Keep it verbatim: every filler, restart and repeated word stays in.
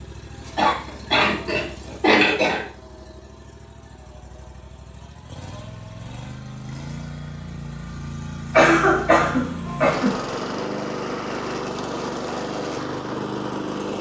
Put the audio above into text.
(no speech)